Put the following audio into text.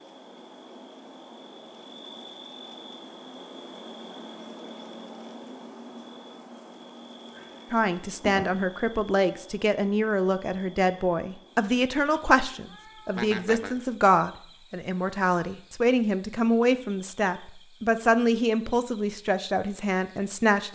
trying to stand on her crippled legs to get a nearer look at her dead boy, of the eternal questions of the existence of God and immortality, persuading him to come away from the step. But suddenly he impulsively stretched out his hand and snatched